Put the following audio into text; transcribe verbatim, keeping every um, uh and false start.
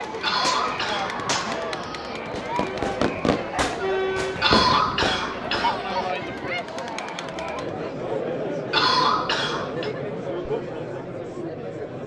(no speech)